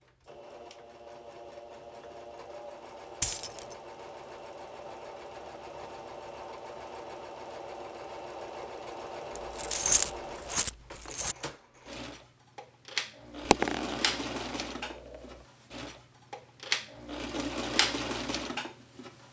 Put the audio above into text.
(no speech)